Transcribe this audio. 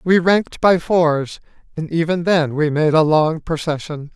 We ranked by 4s, and even then we made a long procession.